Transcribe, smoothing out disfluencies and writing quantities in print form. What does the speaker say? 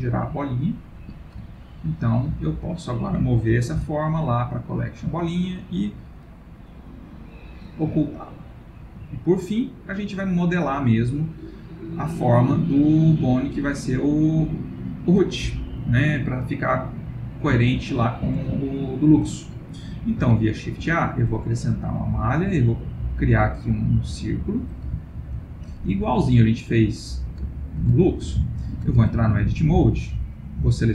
gerar a bolinha. Então eu posso agora mover essa forma lá para Collection bolinha e ocultá-la. E por fim, a gente vai modelar mesmo a forma do Bonnie, que vai ser o root, né, para ficar coerente lá com o do Luxo. Então, via Shift A, eu vou acrescentar uma malha, eu vou criar aqui um círculo, igualzinho a gente fez no Luxo. Eu vou entrar no Edit Mode, vou selecionar